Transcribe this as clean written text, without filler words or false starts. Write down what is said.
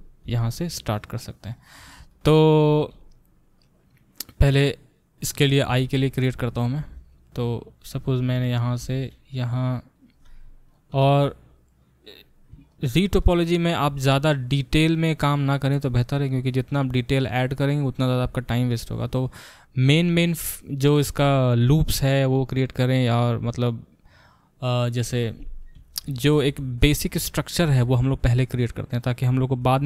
यहाँ से स्टार्ट कर सकते हैं। तो पहले इसके लिए आई के लिए क्रिएट करता हूँ मैं। तो सपोज़ मैंने यहाँ से यहाँ, और रीटोपोलॉजी में आप ज़्यादा डिटेल में काम ना करें तो बेहतर है, क्योंकि जितना आप डिटेल ऐड करेंगे उतना ज़्यादा आपका टाइम वेस्ट होगा। तो मेन जो इसका लूप्स है वो क्रिएट करें, और मतलब जैसे जो एक बेसिक स्ट्रक्चर है वो हम लोग पहले क्रिएट करते हैं, ताकि हम लोग को बाद